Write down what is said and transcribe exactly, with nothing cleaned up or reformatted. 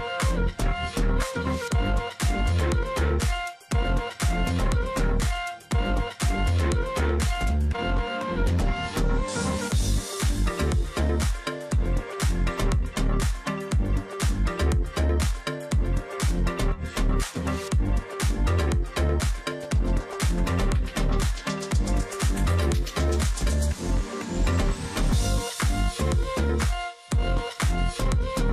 (no speech)